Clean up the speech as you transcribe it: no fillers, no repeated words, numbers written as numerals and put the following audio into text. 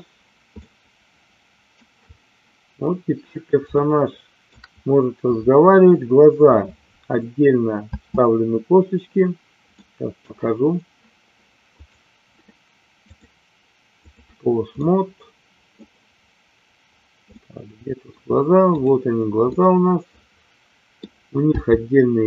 Античный персонаж может разговаривать, глаза отдельно вставлены косточки. Сейчас покажу. Посмотр. Где тут глаза? Вот они, глаза у нас. У них отдельные